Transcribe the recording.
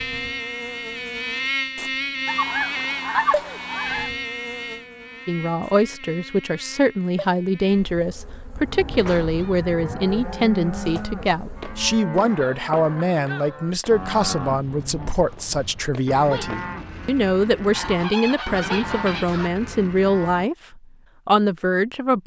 Raw oysters, which are certainly highly dangerous, particularly where there is any tendency to gout. She wondered how a man like Mr. Casaubon would support such triviality. You know that we're standing in the presence of a romance in real life, on the verge of a